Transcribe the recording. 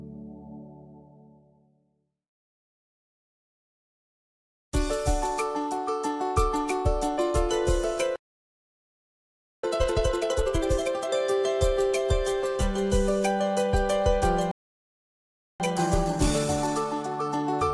(no speech)